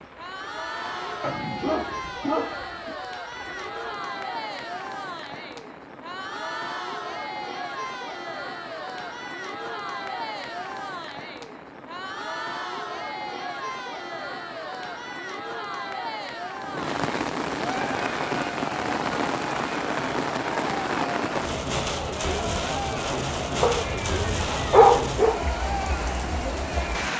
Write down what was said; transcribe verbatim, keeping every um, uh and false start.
(no speech)